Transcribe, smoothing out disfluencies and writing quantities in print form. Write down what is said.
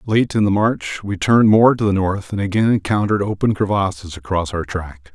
Late in the march, we turned more to the north and again encountered open crevasses across our track.